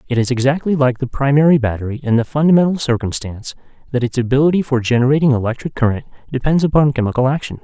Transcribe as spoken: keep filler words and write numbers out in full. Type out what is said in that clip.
It is exactly like the primary battery in the fundamental circumstance that its ability for generating electric current depends upon chemical action.